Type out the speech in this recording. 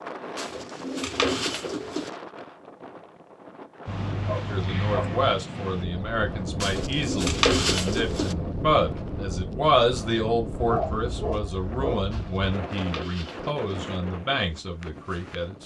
The northwest for the Americans might easily have been dipped in mud. As it was, the old fortress was a ruin when he reposed on the banks of the creek at its